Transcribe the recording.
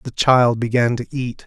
The child began to eat.